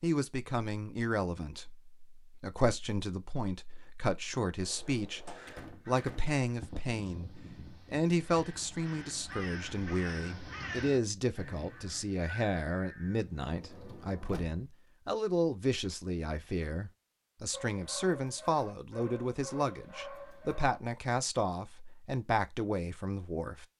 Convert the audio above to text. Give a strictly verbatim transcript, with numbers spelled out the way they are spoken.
He was becoming irrelevant. A question to the point cut short his speech, like a pang of pain, and he felt extremely discouraged and weary. "It is difficult to see a hare at midnight," I put in, a little viciously, I fear. A string of servants followed, loaded with his luggage. The Patna cast off and backed away from the wharf.